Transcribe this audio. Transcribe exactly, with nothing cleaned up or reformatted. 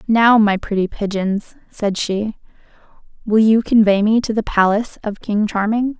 "Now, my pretty pigeons," said she, "will you convey me to the palace of King Charming?"